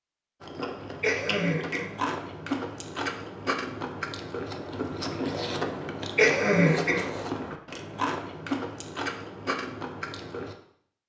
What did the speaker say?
(no speech)